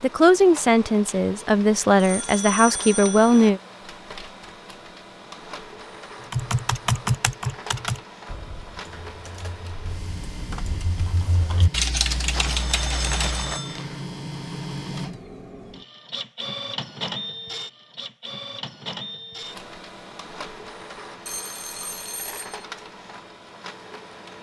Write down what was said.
The closing sentences of this letter, as the housekeeper well knew,